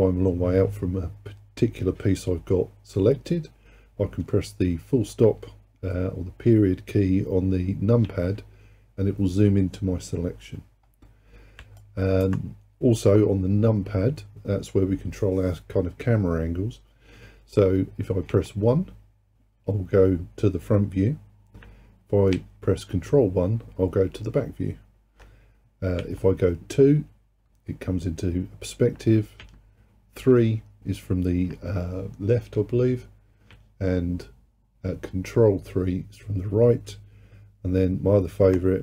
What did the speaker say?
I'm a long way out from a particular piece I've got selected, I can press the full stop or the period key on the numpad and it will zoom into my selection. And also on the numpad, that's where we control our kind of camera angles. So if I press 1, I'll go to the front view. If I press Control 1, I'll go to the back view. If I go 2, it comes into perspective. 3 is from the left, I believe, and Control 3 is from the right. And then my other favourite,